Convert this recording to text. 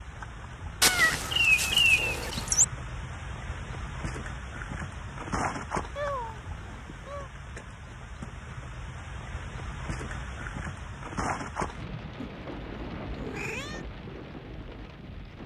(no speech)